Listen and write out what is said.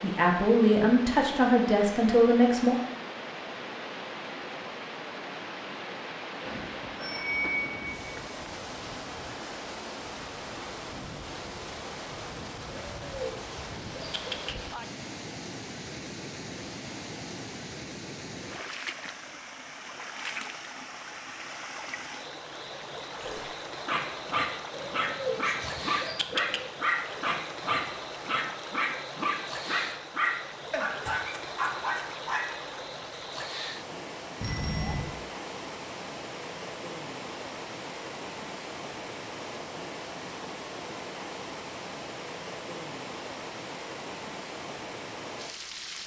The apple lay untouched on her desk until the next morning.